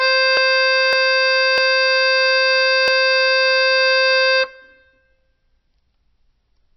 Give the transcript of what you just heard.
(no speech)